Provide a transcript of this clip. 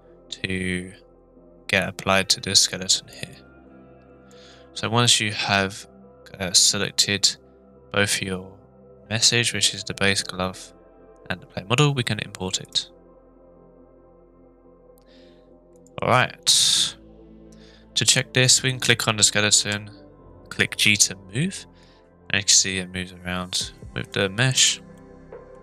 to get applied to the skeleton here. So once you have selected both your message, which is the base glove, and the plate model, we can import it. Alright, to check this, we can click on the skeleton, click G to move, and you can see it moves around with the mesh.